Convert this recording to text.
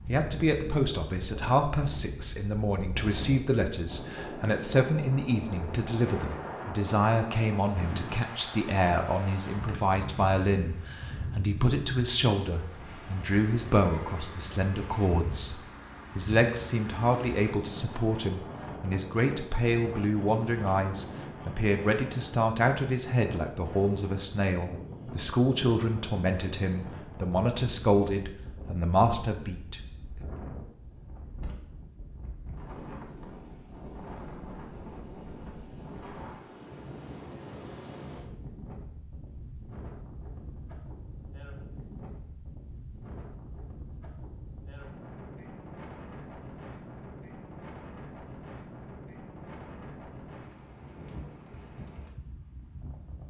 He had to be at the post office at 6:30 in the morning to receive the letters, and at 7 in the evening to deliver them. A desire came on him to catch the air on his improvised violin, and he put it to his shoulder, and drew his bow across the slender chords. His legs seemed hardly able to support him, and his great pale blue wandering eyes appeared ready to start out of his head like the horns of a snail. The school children tormented him, the monitor scolded, and the master beat.